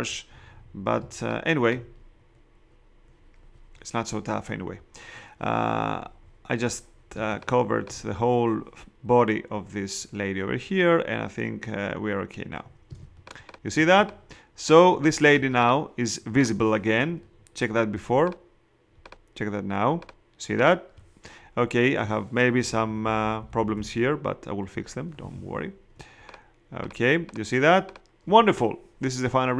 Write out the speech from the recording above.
but anyway, it's not so tough anyway. I just covered the whole body of this lady over here, and I think we are okay now. You see that? So this lady now is visible again. Check that before. Check that now. See that? Okay, I have maybe some problems here, but I will fix them. Don't worry. Okay, you see that? Wonderful. This is the final